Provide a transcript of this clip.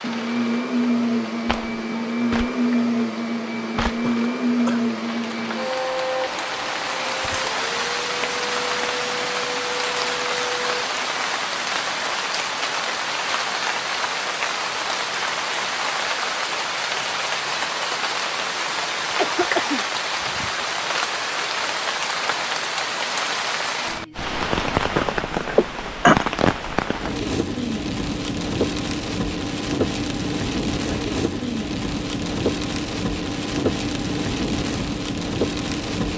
(no speech)